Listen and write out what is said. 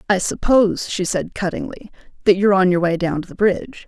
"I suppose," she said cuttingly, "that you're on your way down to the bridge."